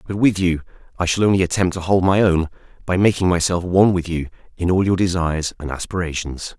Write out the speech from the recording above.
But with you, I shall only attempt to hold my own by making myself one with you in all your desires and aspirations.